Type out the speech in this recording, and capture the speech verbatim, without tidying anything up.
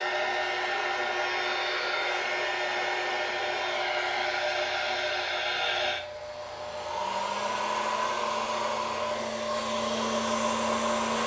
(no speech)